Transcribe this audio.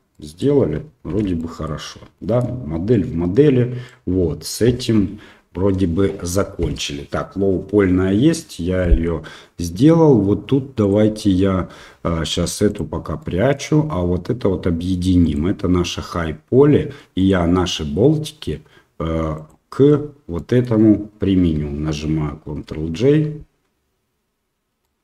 сделали, вроде бы хорошо. Да? Модель в модели. Вот, с этим вроде бы закончили. Так, лоу-польная есть, я ее сделал. Вот тут давайте я сейчас эту пока прячу, а вот это вот объединим. Это наше хай-поле, и я наши болтики к вот этому применю. Нажимаю Ctrl-J.